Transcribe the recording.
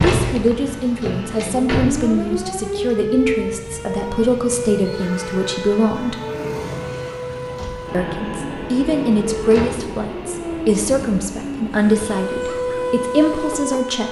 This religious influence has sometimes been used to secure the interests of that political state of things to which he belonged. Americans, even in its greatest flights, is circumspect and undecided. Its impulses are checked.